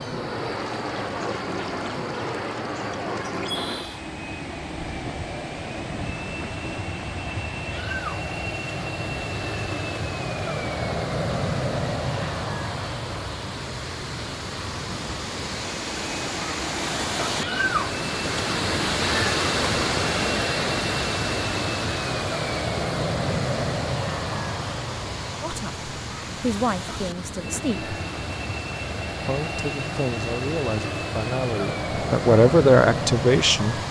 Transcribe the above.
His wife being still asleep. Positive things, I realize finality that whatever their activation,